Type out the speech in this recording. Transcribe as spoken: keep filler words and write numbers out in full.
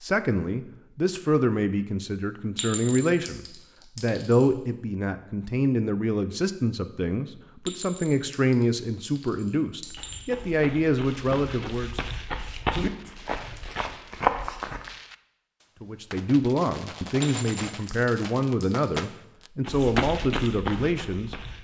Secondly, this further may be considered concerning relation, that though it be not contained in the real existence of things, but something extraneous and superinduced, yet the ideas which relative words to which they do belong, things may be compared one with another, and so a multitude of relations